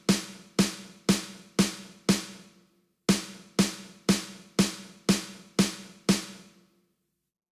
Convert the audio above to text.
(no speech)